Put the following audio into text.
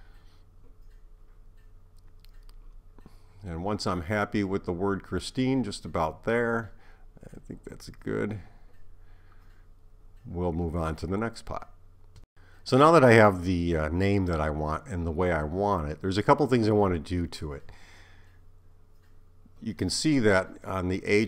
And once I'm happy with the word Christine, just about there, I think that's good, we'll move on to the next pot. So now that I have the name that I want and the way I want it, there's a couple things I want to do to it. You can see that on the